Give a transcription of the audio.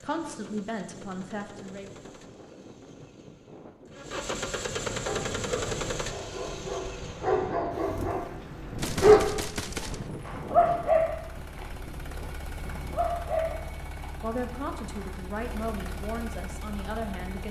constantly bent upon theft and rape. While their promptitude at the right moment warns us, on the other hand, against